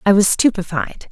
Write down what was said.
I was stupefied.